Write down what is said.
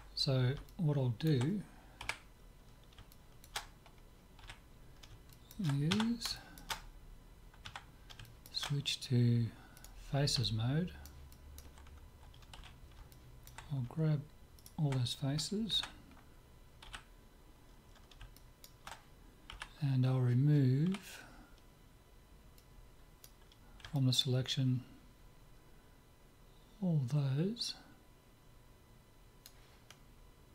So what I'll do is switch to faces mode. I'll grab all those faces and I'll remove from the selection all those